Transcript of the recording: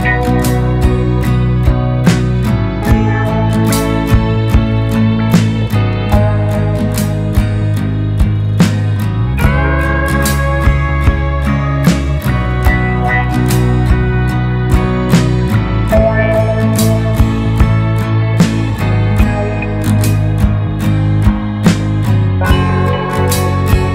(no speech)